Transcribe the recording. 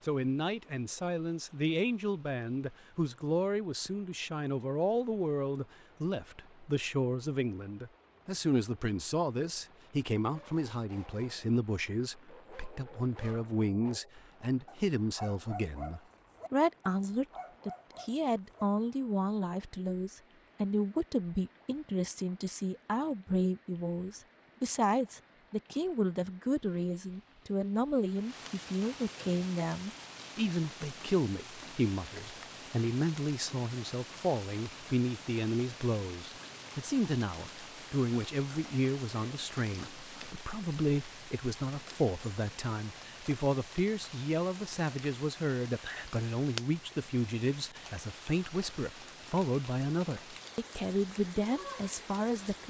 So in night and silence the angel band, whose glory was soon to shine over all the world, left the shores of England. As soon as the prince saw this, he came out from his hiding place in the bushes, picked up one pair of wings, and hid himself again. Red answered that he had only one life to lose, and it would be interesting to see how brave he was. Besides, the king would have good reason to annul him if he overcame them. Even if they kill me, he muttered, and he mentally saw himself falling beneath the enemy's blows. It seemed an hour, during which every ear was on the strain, but probably it was not a fourth of that time before the fierce yell of the savages was heard, but it only reached the fugitives as a faint whisper, followed by another. They carried with them as far as the